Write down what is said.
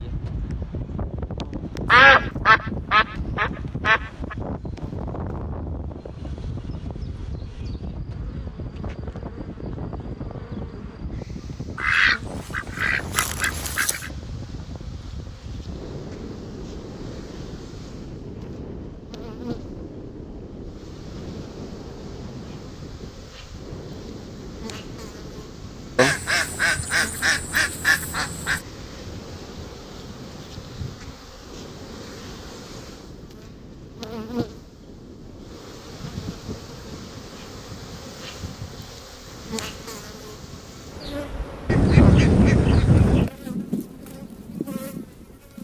(no speech)